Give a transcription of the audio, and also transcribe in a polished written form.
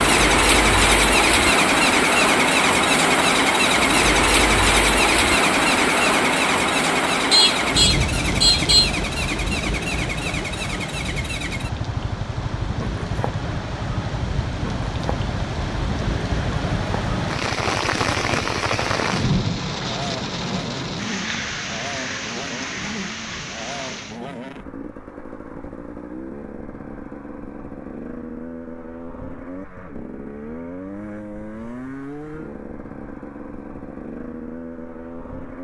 (no speech)